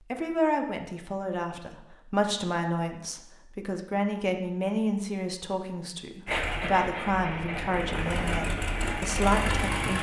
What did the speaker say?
Everywhere I went he followed after, much to my annoyance, because Granny gave me many and serious talkings to about the crime of encouraging young men, a slight touch of